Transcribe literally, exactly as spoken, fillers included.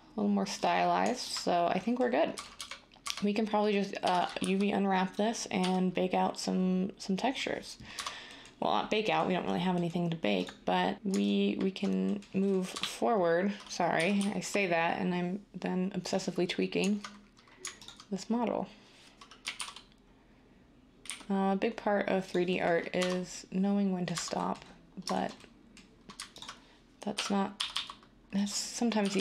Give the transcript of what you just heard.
a little more stylized. So I think we're good. We can probably just uh, U V unwrap this and bake out some some textures. Well, not bake out, we don't really have anything to bake, but we we can move forward. Sorry, I say that and I'm then obsessively tweaking this model. Uh, a big part of three D art is knowing when to stop, but that's not, that's sometimes